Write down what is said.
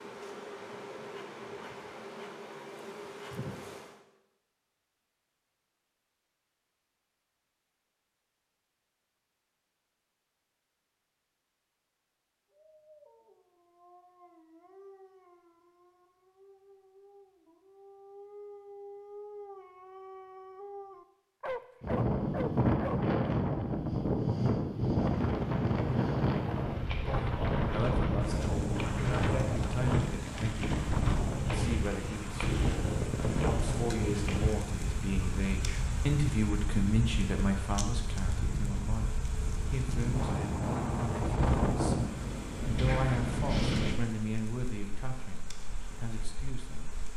Interview would convince you that my father's character is not right. He affirms I am son, and though I have faults which render me unworthy of Catherine, she has excused them.